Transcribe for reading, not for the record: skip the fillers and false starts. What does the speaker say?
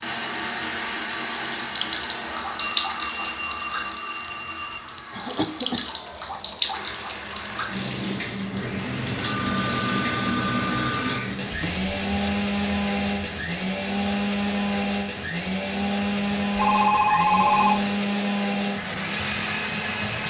(no speech)